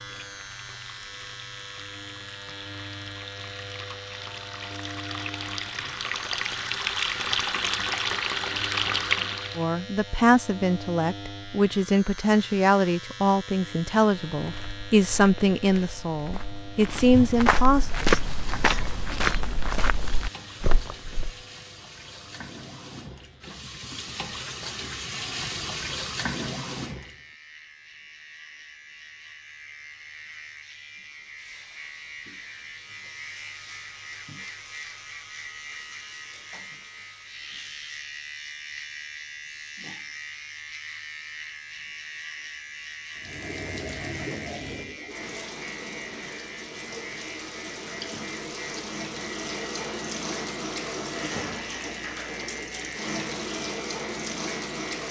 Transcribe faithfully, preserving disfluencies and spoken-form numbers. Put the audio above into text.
Or the passive intellect, which is in potentiality to all things intelligible, is something in the soul. It seems impossible.